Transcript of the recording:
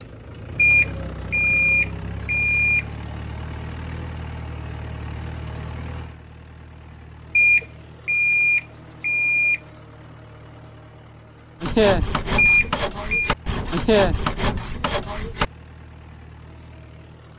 Yeah.